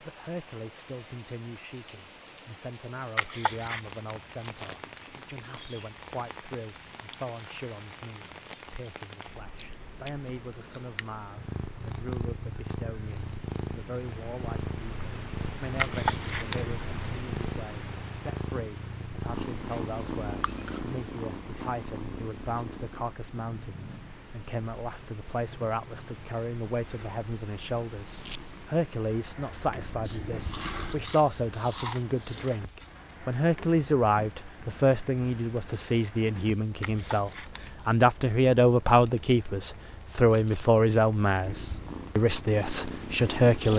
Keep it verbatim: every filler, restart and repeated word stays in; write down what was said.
But Hercules still continued shooting, and sent an arrow through the arm of an old centaur, which unhappily went quite through and fell on Chiron's knee, piercing the flesh. Diomed was the son of Mars, and ruler of the Bistonians, a very warlike people. Many of them, the heroes continued his way, set free, as has been told elsewhere. Prometheus, the Titan, who was bound to the Caucasus Mountains, and came at last to the place where Atlas stood carrying the weight of the heavens on his shoulders. Hercules, not satisfied with this, wished also to have something good to drink. When Hercules arrived, the first thing he did was to seize the inhuman king himself, and after he had overpowered the keepers, threw him before his own mares. Eurystheus, should Hercules